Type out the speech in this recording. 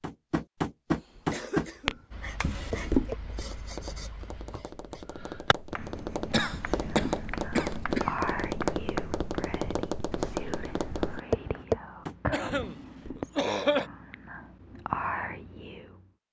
Are you ready, Student Radio?